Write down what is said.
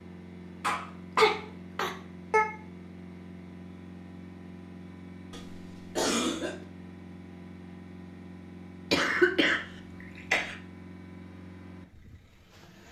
(no speech)